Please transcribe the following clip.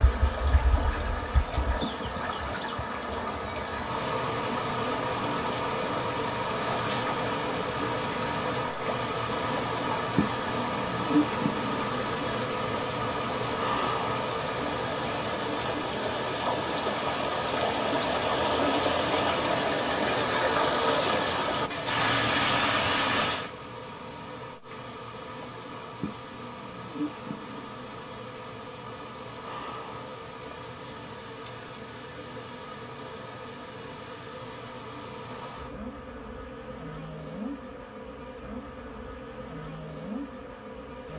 (no speech)